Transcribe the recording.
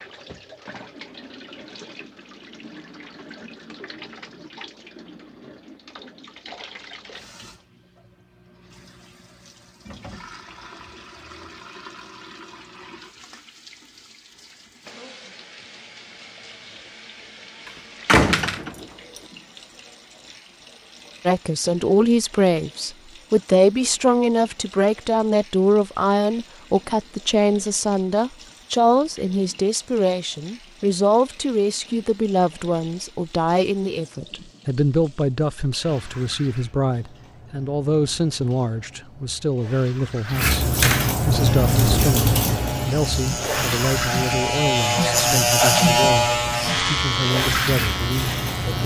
Gracchus and all his braves, would they be strong enough to break down that door of iron or cut the chains asunder? Charles, in his desperation, resolved to rescue the beloved ones or die in the effort. Had been built by Duff himself to receive his bride, and although since enlarged, was still a very little house. Mrs. Duff was finished, and Elsie, by the light of the little oil lamps, spent her best of all, teaching her youngest brother to read.